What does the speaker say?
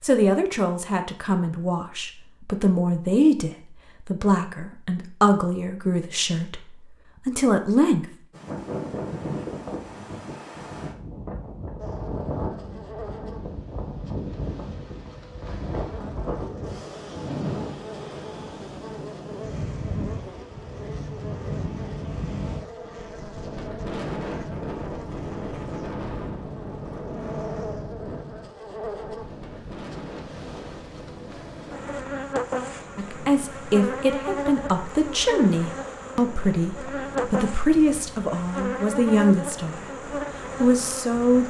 So the other trolls had to come and wash, but the more they did, the blacker and uglier grew the shirt, until at length as if it had been up the chimney. How pretty! But the prettiest of all was the youngest doll, who was so